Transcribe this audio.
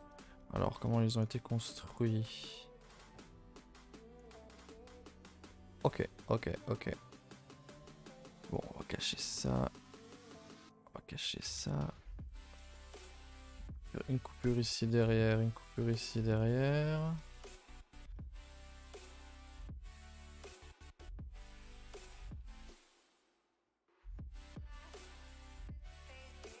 Alors, comment ils ont été construits? Ok. Bon, on va cacher ça. Une coupure ici derrière,